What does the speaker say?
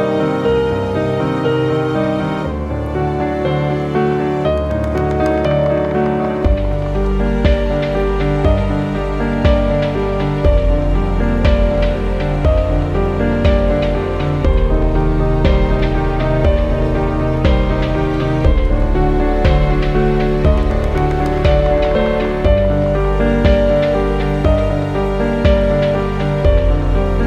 (no speech)